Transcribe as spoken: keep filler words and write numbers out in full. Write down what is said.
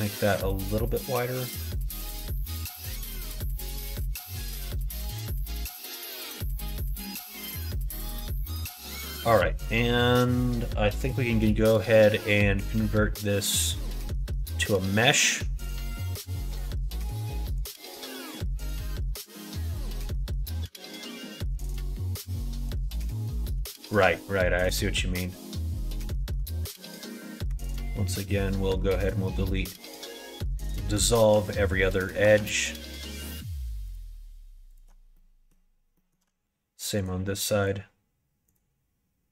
Make that a little bit wider. All right, and I think we can go ahead and convert this to a mesh. Right, right, I see what you mean. Once again, we'll go ahead and we'll delete, dissolve every other edge. Same on this side.